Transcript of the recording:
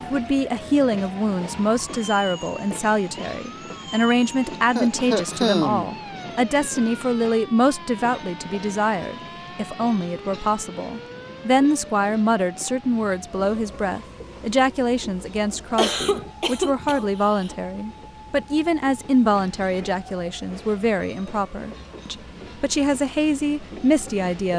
would be a healing of wounds most desirable and salutary, an arrangement advantageous to them all, a destiny for Lily most devoutly to be desired, if only it were possible. Then the squire muttered certain words below his breath, ejaculations against Crosbie, which were hardly voluntary, but even as involuntary ejaculations were very improper. But she has a hazy, misty idea